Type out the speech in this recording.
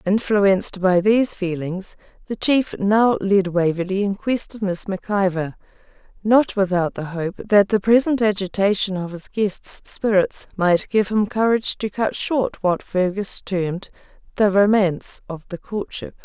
Influenced by these feelings, the chief now led Waverley in quest of Miss McIver, not without the hope that the present agitation of his guest's spirits might give him courage to cut short what Fergus termed the romance of the courtship.